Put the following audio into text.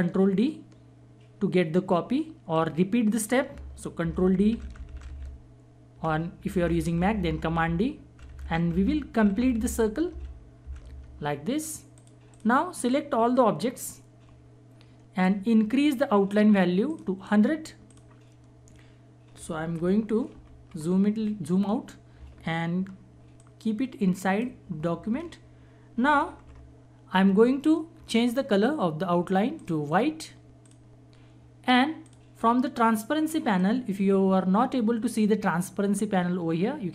Control D to get the copy or repeat the step. So Control D, on if you are using Mac then Command D, and we will complete the circle like this. Now select all the objects and increase the outline value to 100. So I'm going to zoom out and keep it inside document. Now I'm going to change the color of the outline to white, and from the transparency panel, if you are not able to see the transparency panel over here, you